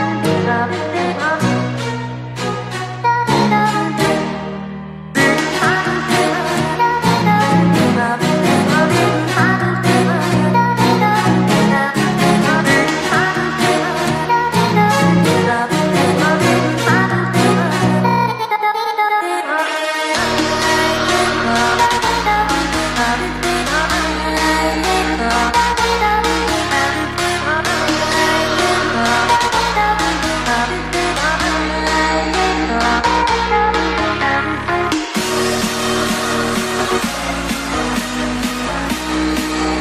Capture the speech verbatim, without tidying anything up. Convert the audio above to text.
(no speech)